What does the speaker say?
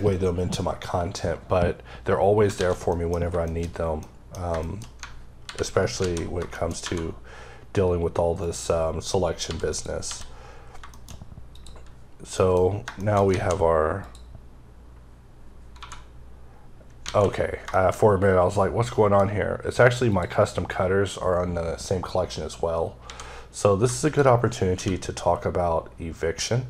them into my content, but they're always there for me whenever I need them, especially when it comes to dealing with all this selection business. So now we have our, okay, for a minute I was like, what's going on here? It's actually my custom cutters are on the same collection as well. So this is a good opportunity to talk about eviction.